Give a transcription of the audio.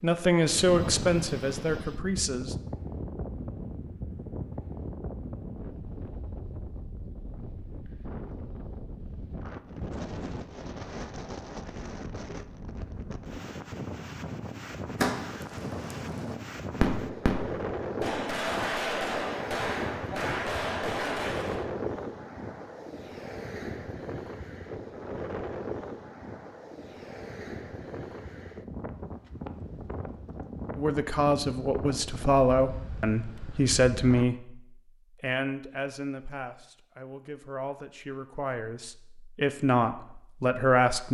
Nothing is so expensive as their caprices. Were the cause of what was to follow. And he said to me, "And as in the past, I will give her all that she requires. If not, let her ask me."